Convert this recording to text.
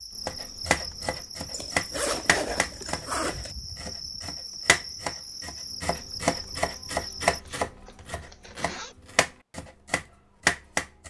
(no speech)